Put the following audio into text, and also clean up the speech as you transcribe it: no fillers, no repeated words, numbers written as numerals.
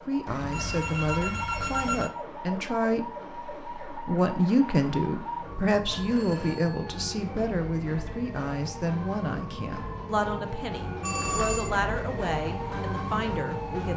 Three eyes, said the mother. Climb up and try what you can do. Perhaps you will be able to see better with your 3 eyes than 1 eye can. Blood on a penny. Throw the latter away, and the finder will get